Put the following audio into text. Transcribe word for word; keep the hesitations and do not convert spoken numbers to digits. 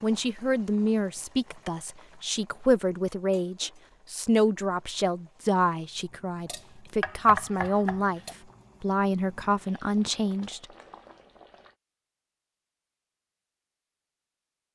When she heard the mirror speak thus, she quivered with rage. "Snowdrop shall die," she cried, "if it costs my own life." Lie in her coffin unchanged.